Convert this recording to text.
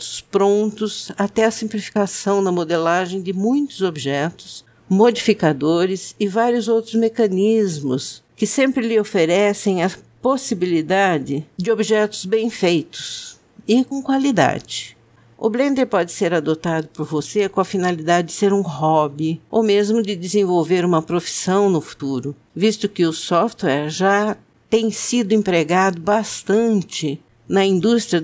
objetos prontos até a simplificação na modelagem de muitos objetos, modificadores e vários outros mecanismos que sempre lhe oferecem a possibilidade de objetos bem feitos e com qualidade. O Blender pode ser adotado por você com a finalidade de ser um hobby ou mesmo de desenvolver uma profissão no futuro, visto que o software já tem sido empregado bastante na indústria